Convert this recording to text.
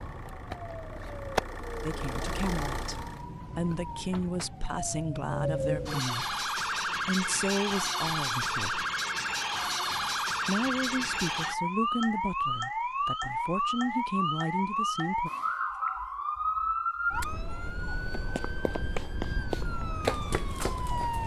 They came to Camelot, and the king was passing glad of their coming, and so was all the court. Now will we speak of Sir Lucan the butler, that by fortune he came riding to the same place.